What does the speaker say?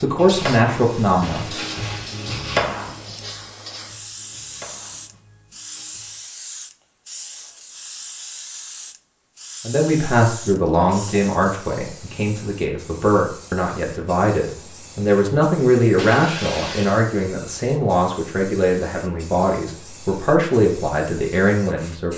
The course of natural phenomena. And then we passed through the long, dim archway and came to the gate of the birth, not yet divided. And there was nothing really irrational in arguing that the same laws which regulated the heavenly bodies were partially applied to the erring limbs or